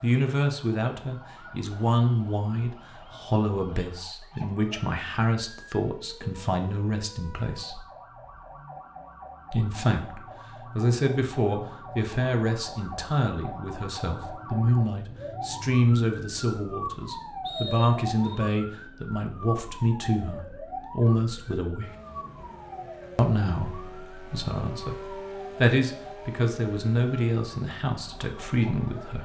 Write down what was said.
The universe without her is one wide, hollow abyss in which my harassed thoughts can find no resting place. In fact, as I said before, the affair rests entirely with herself. The moonlight streams over the silver waters. The bark is in the bay that might waft me to her, almost with a wish. Not now, was her answer. That is, because there was nobody else in the house to take freedom with her.